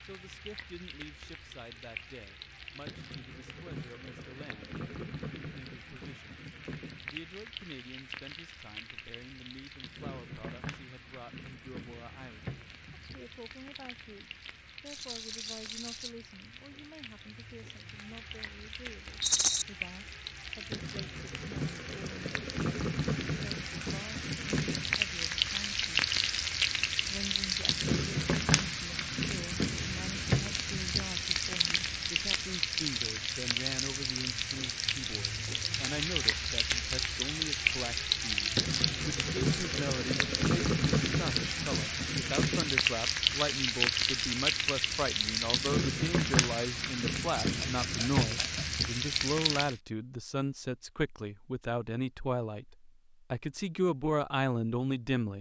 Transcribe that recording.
So the skiff didn't leave shipside that day, much to the displeasure of Mr. Land, who couldn't clean his provisions. The adroit Canadian spent his time preparing the meat and flour products he had brought from Gueboroa Island. "We are talking about you, therefore I would advise you not to listen, or you may happen to hear something not very agreeable," his aunt had this late 6 months already previously said to the vast Indian heavy of a townsman, rendering the accusation insolent till his humanity had proved out before him. "The captain's steamboat then ran over the instrument's keyboard, and I noticed that he touched only its black keys, which gave his melodies traces of Scottish colour. Without thunderclaps, lightning bolts would be much less frightening, although the danger lies in the flash, not the noise. In this low latitude the sun sets quickly, without any twilight. I could see Gueboroa Island only dimly.